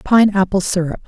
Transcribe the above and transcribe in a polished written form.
Pineapple syrup.